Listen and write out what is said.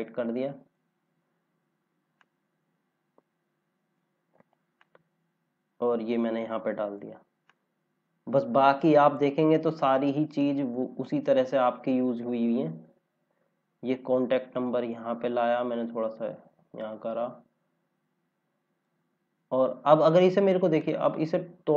कर दिया। और ये मैंने यहाँ पे डाल दिया। बस बाकी आप देखेंगे तो सारी ही चीज वो उसी तरह से आपकी यूज हुई है। ये कॉन्टेक्ट नंबर यहाँ पे लाया मैंने, थोड़ा सा यहाँ करा। और अब अगर इसे मेरे को देखिए, अब इसे